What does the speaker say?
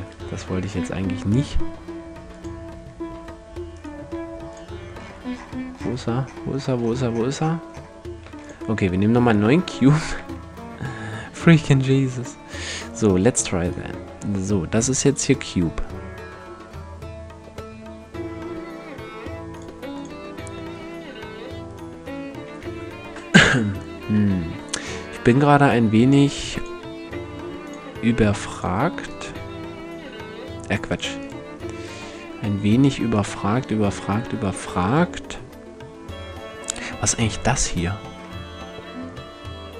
Das wollte ich jetzt eigentlich nicht. Wo ist er? Wo ist er? Wo ist er? Wo ist er? Okay, wir nehmen nochmal einen neuen Cube. Freaking Jesus. So, let's try that. So, das ist jetzt hier Cube. Ich bin gerade ein wenig überfragt. Quatsch. Ein wenig überfragt. Was ist eigentlich das hier?